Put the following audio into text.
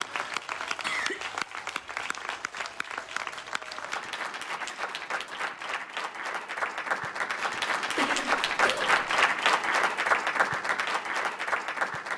(no speech)